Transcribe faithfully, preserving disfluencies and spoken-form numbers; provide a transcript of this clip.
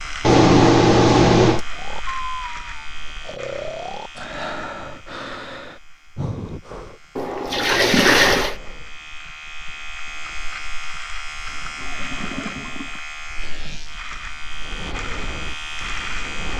(no speech)